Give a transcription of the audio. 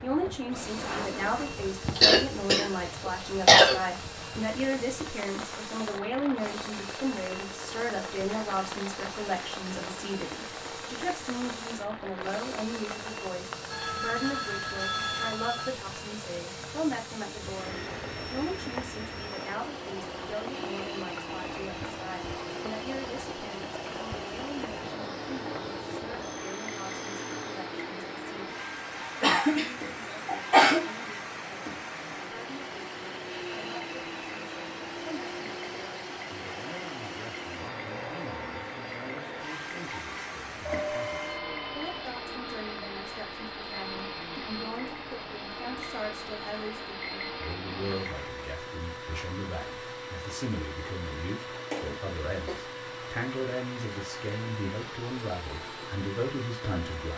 The only change seemed to be that now they faced the brilliant northern lights flashing up the sky, and that either this appearance or some of the wailing notions of Kinraid had stirred up Daniel Robson's recollections of the sea biddy. He kept singing to himself in a low, unmusical voice, the burden of which was, "For I love the tops'm say." Phil met them at the door. The only change seemed to be that now they faced the brilliant northern lights flashing up the sky, and that either this appearance or some of the wailing notions of Kinraid had stirred up Daniel Robson's recollections of the sea biddy. He kept singing to himself in a low, unmusical voice, the burden of which was, "For I love the tops'm say." Phil met them at the door. Yes, Ma, I know. I was thinking. Phil had thoughts concerning them and stepped into the cabin, and going to the cook room found Tassard still heavily asleep there. In the world, Captain, fish on the bank. Has the simile become a mute? There are other ends. Tangled ends of the skein he hoped to unravel, and devoted his time to grasp.